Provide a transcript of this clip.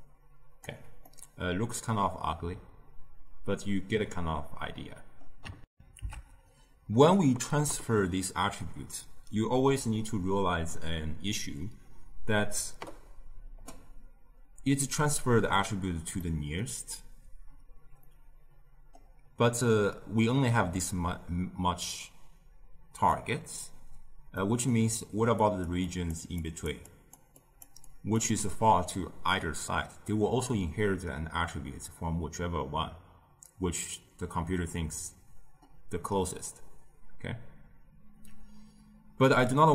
Okay, looks kind of ugly, but you get a kind of idea. When we transfer these attributes, you always need to realize an issue that it transfers the attribute to the nearest, but we only have this much targets, which means what about the regions in between, which is far to either side? They will also inherit an attribute from whichever one, which the computer thinks the closest. Okay, but I do not